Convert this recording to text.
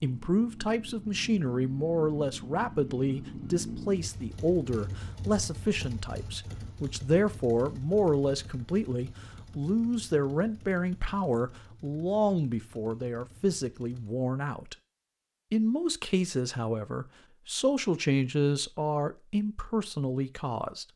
Improved types of machinery more or less rapidly displace the older, less efficient types, which therefore, more or less completely, lose their rent-bearing power long before they are physically worn out. In most cases, however, social changes are impersonally caused.